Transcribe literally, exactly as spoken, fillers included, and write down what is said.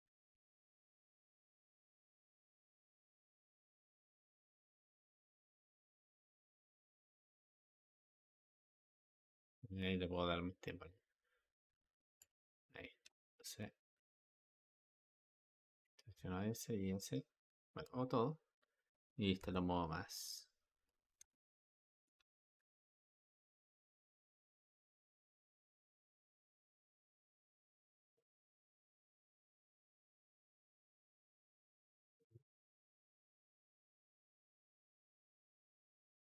Ahí le puedo dar más tiempo. Ahí. Entonces, selecciono ese y ese. Bueno, o todo. Y esto lo muevo más.